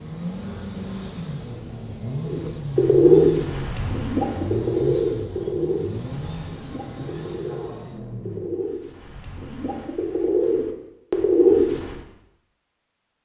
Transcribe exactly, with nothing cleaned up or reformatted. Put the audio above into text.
(no speech)